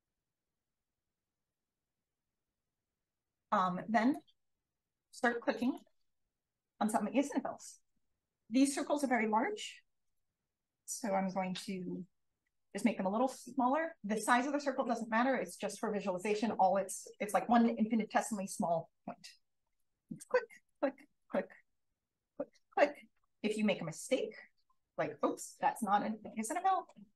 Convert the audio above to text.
Then start clicking on some eosinophils. These circles are very large, so I'm going to just make them a little smaller. The size of the circle doesn't matter. It's just for visualization. It's like one infinitesimally small point. It's click, click, click, click, click. If you make a mistake, like, oops, that's not an eosinophil,